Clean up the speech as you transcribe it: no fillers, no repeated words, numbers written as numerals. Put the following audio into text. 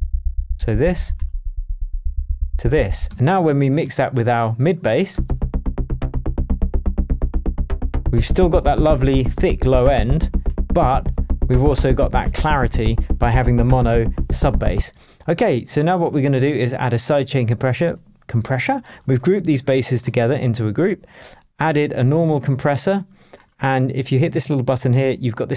So this to this. And now when we mix that with our mid bass, we've still got that lovely thick low end, but we've also got that clarity by having the mono sub bass. Okay, so now what we're going to do is add a sidechain compressor. We've grouped these basses together into a group, added a normal compressor, and if you hit this little button here, you've got this